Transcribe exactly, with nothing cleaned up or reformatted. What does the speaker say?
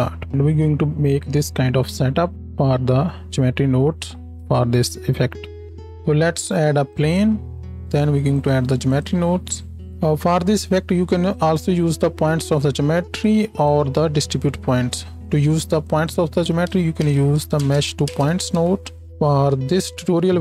start. And we're going to make this kind of setup for the geometry nodes for this effect. So let's add a plane, then we're going to add the geometry nodes. Uh, for this effect you can also use the points of the geometry or the distribute points. To use the points of the geometry you can use the mesh to points node. For this tutorial